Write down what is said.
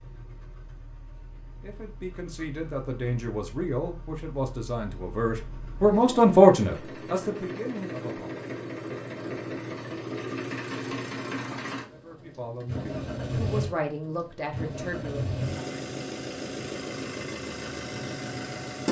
If it be conceded that the danger was real which it was designed to avert, were most unfortunate as the beginning of a public never befallen who was writing looked at her turbulently.